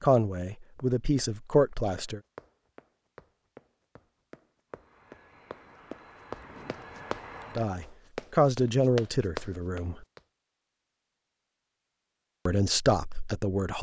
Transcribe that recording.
Conway, with a piece of court plaster. Die caused a general titter through the room. And stop at the word